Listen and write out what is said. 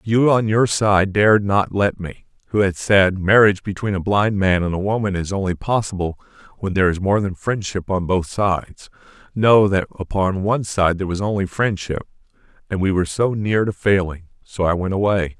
You on your side dared not let me, who had said marriage between a blind man and a woman is only possible when there is more than friendship on both sides. Know that upon one side there was only friendship, and we were so near to failing, so I went away.